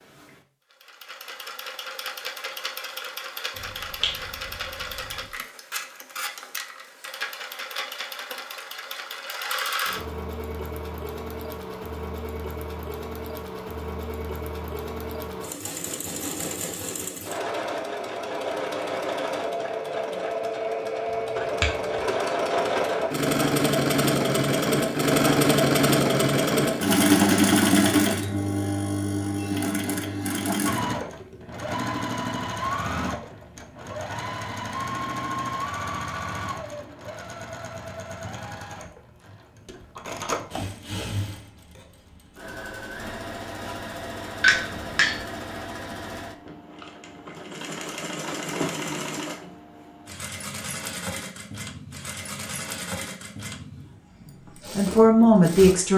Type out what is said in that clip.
And for a moment, the external